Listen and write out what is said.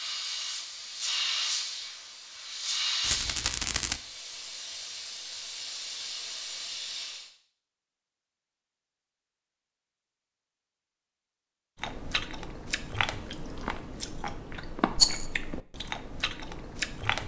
(no speech)